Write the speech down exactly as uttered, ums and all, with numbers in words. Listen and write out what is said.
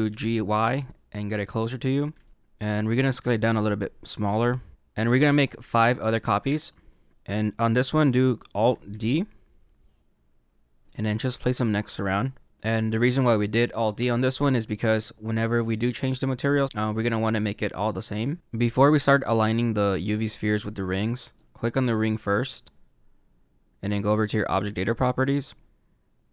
G Y and get it closer to you. And we're gonna scale it down a little bit smaller. And we're gonna make five other copies. And on this one, do Alt D. And then just place them next around. And the reason why we did Alt D on this one is because whenever we do change the materials, uh, we're gonna want to make it all the same. Before we start aligning the U V spheres with the rings, click on the ring first. And then go over to your object data properties.